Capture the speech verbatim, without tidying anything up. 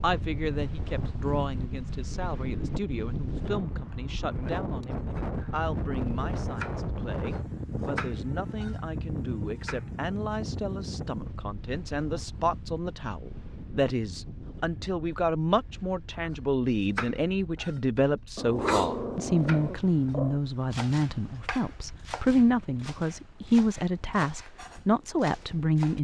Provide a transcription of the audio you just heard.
I figure that he kept drawing against his salary at the studio and the film company shut down on him. I'll bring my science to play, but there's nothing I can do except analyze Stella's stomach contents and the spots on the towel. That is, until we've got a much more tangible lead than any which have developed so far. It seemed more clean than those of either Manton or Phelps, proving nothing because he was at a task not so apt to bring him in